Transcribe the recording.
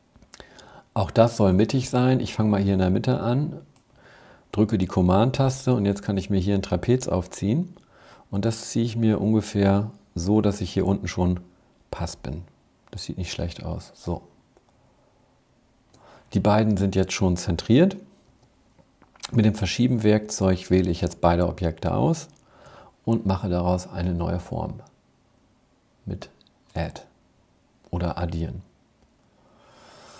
Auch das soll mittig sein. Ich fange mal hier in der Mitte an, drücke die Command-Taste und jetzt kann ich mir hier ein Trapez aufziehen. Und das ziehe ich mir ungefähr so, dass ich hier unten schon pass bin. Das sieht nicht schlecht aus. So. Die beiden sind jetzt schon zentriert. Mit dem Verschieben-Werkzeug wähle ich jetzt beide Objekte aus und mache daraus eine neue Form mit Add oder Addieren.